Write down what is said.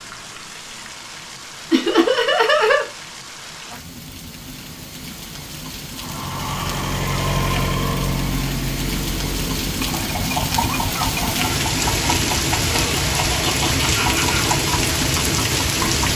(no speech)